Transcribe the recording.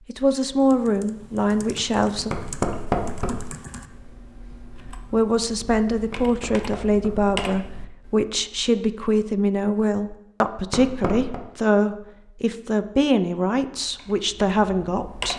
It was a small room, lined with shelves, where was suspended the portrait of Lady Barbara, which she'd bequeathed him in her will. Not particularly, though if there be any rights, which they haven't got,